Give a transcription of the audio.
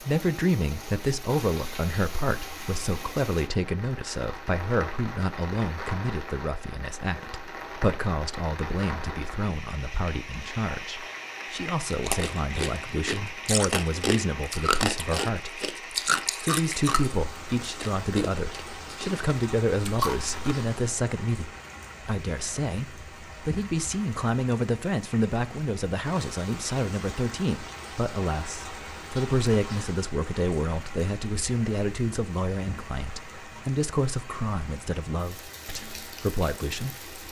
never dreaming that this overlook on her part was so cleverly taken notice of by her who not alone committed the ruffianous act, but caused all the blame to be thrown on the party in charge. She also was inclined to like Lucian more than was reasonable for the peace of her heart. For these two people, each drawn to the other, should have come together as lovers even at this second meeting. I dare say, but he'd be seen climbing over the fence from the back windows of the houses on each side of number 13. But alas, for the prosaicness of this workaday world, they had to assume the attitudes of lawyer and client, and discourse of crime instead of love, replied Lucian.